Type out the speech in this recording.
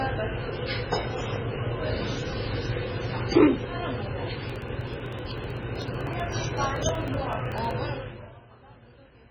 (no speech)